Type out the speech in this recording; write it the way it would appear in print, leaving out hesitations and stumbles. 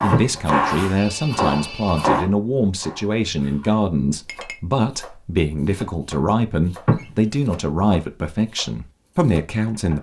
In this country they are sometimes planted in a warm situation in gardens, but, being difficult to ripen, they do not arrive at perfection. From the accounts in the